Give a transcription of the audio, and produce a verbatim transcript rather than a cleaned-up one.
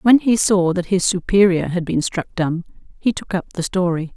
When he saw that his superior had been struck dumb, he took up the story.